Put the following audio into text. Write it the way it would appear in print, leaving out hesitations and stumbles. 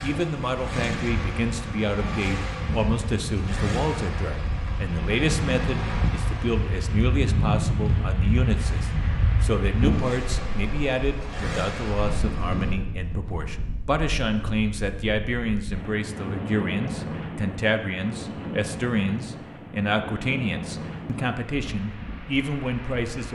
Even the Model Factory begins to be out of date almost as soon as the walls are dry, and the latest method is to build as nearly as possible on the unit system, so that new parts may be added without the loss of harmony and proportion. Badashan claims that the Iberians embraced the Ligurians, Cantabrians, Asturians, and Aquitanians in competition, even when prices